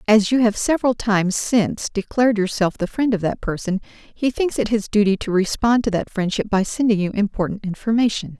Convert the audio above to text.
As you have several times since declared yourself the friend of that person, he thinks it his duty to respond to that friendship by sending you important information.